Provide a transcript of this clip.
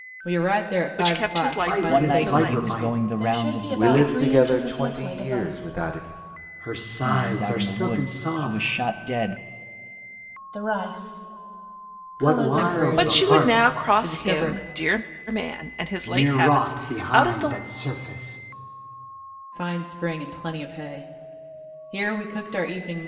We arrived there at 5 o'clock. One night he was going the rounds of the We lived together 20 years without it. Her sides are silken soft. He was shot dead. The rice. But she would now cross him, dear man, and his late habits, out of the surface. Fine spring and plenty of hay. Here we cooked our evening